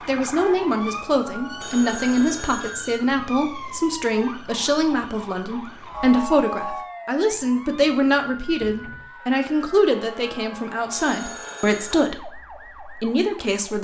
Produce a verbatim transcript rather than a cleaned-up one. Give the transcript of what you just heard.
There was no name on his clothing, and nothing in his pockets save an apple, some string, a shilling map of London, and a photograph. I listened, but they were not repeated, and I concluded that they came from outside, where it stood. In neither case were